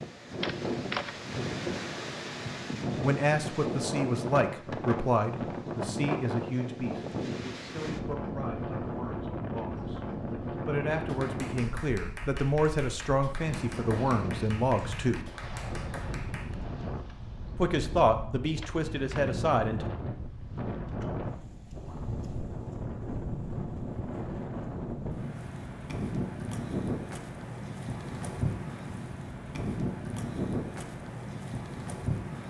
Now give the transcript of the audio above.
When asked what the sea was like, replied, "The sea is a huge beast, which still took pride like worms and logs." But it afterwards became clear that the Moors had a strong fancy for the worms and logs too. Quick as thought, the beast twisted his head aside and